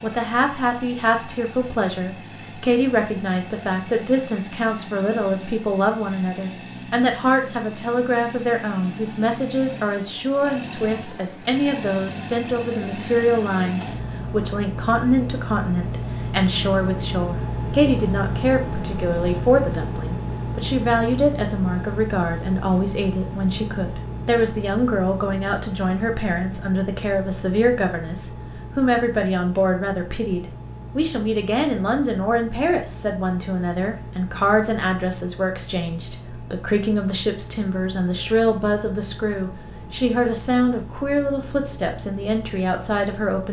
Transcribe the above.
With a half happy, half tearful pleasure, Katy recognized the fact that distance counts for little if people love one another, and that hearts have a telegraph of their own whose messages are as sure and swift as any of those sent over the material lines which link continent to continent and shore with shore. Katy did not care particularly for the dumpling, but she valued it as a mark of regard, and always ate it when she could. There was the young girl going out to join her parents under the care of a severe governess, whom everybody on board rather pitied. "We shall meet again in London or in Paris," said one to another, and cards and addresses were exchanged. The creaking of the ship's timbers and the shrill buzz of the screw, she heard a sound of queer little footsteps in the entry outside of her open